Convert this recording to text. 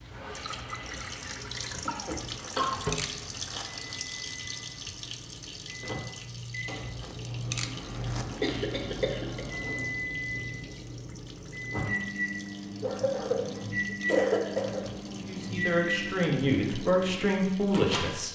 Use either extreme youth or extreme foolishness.